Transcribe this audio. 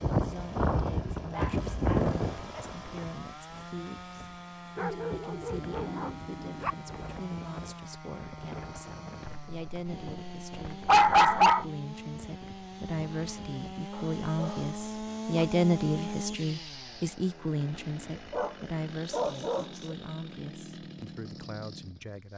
zone gives maps, animals, and pyramids of thieves, until I can see the end of the difference between monstrous work and myself. The identity of history is equally intrinsic, the diversity equally obvious. The identity of history is equally intrinsic, the diversity equally obvious. Through the clouds and jagged